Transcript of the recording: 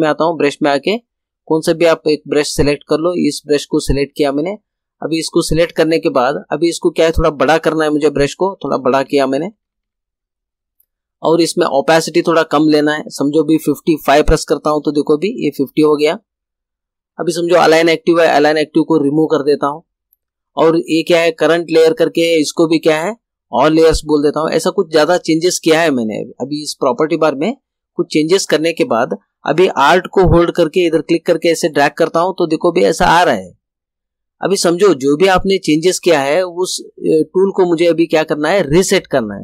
में आता हूँ। ब्रश में आके कौन सा भी आप एक ब्रश सेलेक्ट कर लो। इस ब्रश को सिलेक्ट किया मैंने। अभी इसको सिलेक्ट करने के बाद अभी इसको क्या है, थोड़ा बड़ा करना है मुझे। ब्रश को थोड़ा बड़ा किया मैंने और इसमें ओपेसिटी थोड़ा कम लेना है। समझो भी 55 प्रेस करता हूं तो देखो भी ये 50 हो गया। अभी समझो अलाइन एक्टिव है, अलाइन एक्टिव को रिमूव कर देता हूं। और ये क्या है, करंट लेयर करके इसको भी क्या है ऑल लेयर्स बोल देता हूं। ऐसा कुछ ज्यादा चेंजेस किया है मैंने अभी इस प्रॉपर्टी बार में। कुछ चेंजेस करने के बाद अभी आर्ट को होल्ड करके इधर क्लिक करके ऐसे ड्रैग करता हूं तो देखो भी ऐसा आ रहा है। अभी समझो जो भी आपने चेंजेस किया है उस टूल को मुझे अभी क्या करना है, रीसेट करना है।